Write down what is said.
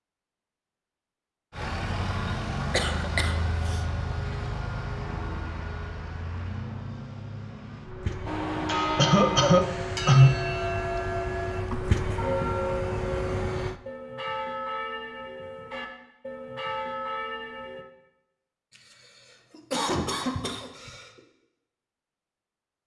(no speech)